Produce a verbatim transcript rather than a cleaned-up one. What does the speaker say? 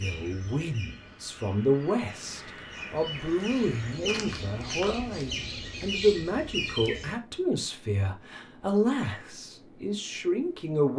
Chill winds from the west are brewing over Horai, and the magical atmosphere, alas, is shrinking away.